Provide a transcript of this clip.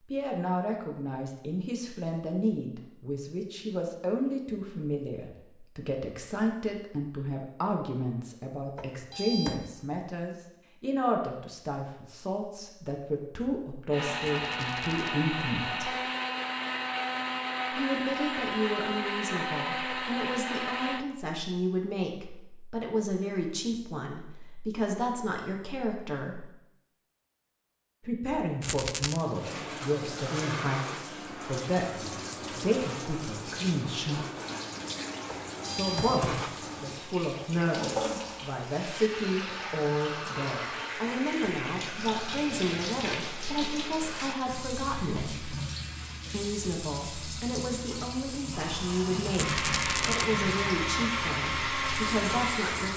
Pierre now recognized in his friend a need with which he was only too familiar: to get excited and to have arguments about extraneous matters in order to stifle thoughts that were too oppressive and too intimate. You admitted that you were unreasonable, and it was the only concession you would make. But it was a very cheap one, because that's not your character. Preparing for tomorrow, Your Serene Highness. For that, they have put me clean sharp. Your body was full of nervous vivacity all day. I remember now that phrase in your letter, but I confess I had forgotten it. Reasonable, and it was the only concession you would make. But it was a very cheap one, because that's not your